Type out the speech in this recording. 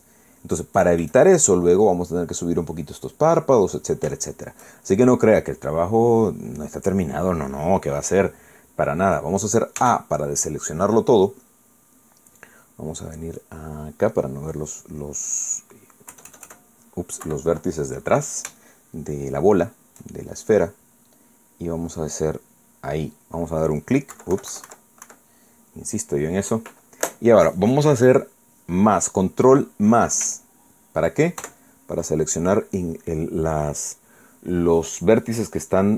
Entonces, para evitar eso, luego vamos a tener que subir un poquito estos párpados, etcétera, etcétera. Así que no crea que el trabajo no está terminado, no, que va a ser para nada. Vamos a hacer A para deseleccionarlo todo. Vamos a venir acá para no ver los vértices de atrás de la bola, de la esfera. Y vamos a hacer ahí, vamos a dar un clic, insisto yo en eso. Y ahora vamos a hacer más, control más. ¿Para qué? Para seleccionar los vértices que están